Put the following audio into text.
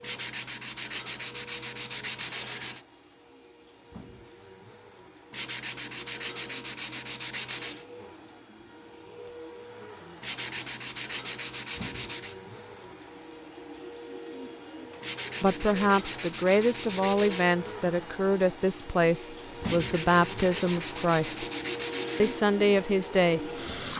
But perhaps the greatest of all events that occurred at this place was the baptism of Christ. The Sunday of his day,